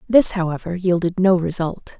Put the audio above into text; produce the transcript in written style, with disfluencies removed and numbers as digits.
This, however, yielded no result.